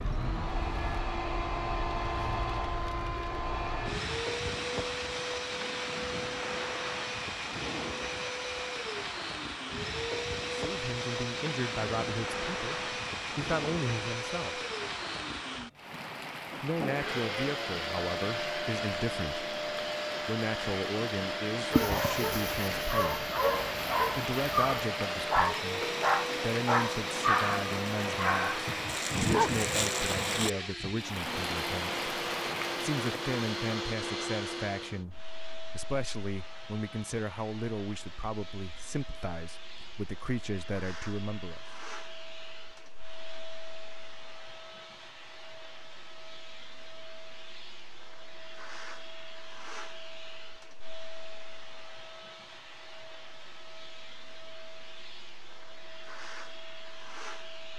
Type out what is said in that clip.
Saved him from being injured by Robin Hood's people, who found only himself. No natural vehicle, however, is indifferent. No natural organ is or should be transparent. The direct object of this passion, that a name should survive in men's mouths, which no outward idea of its original counterpart, seems a thin and fantastic satisfaction, especially when we consider how little we should probably sympathize with the creatures that are to remember us.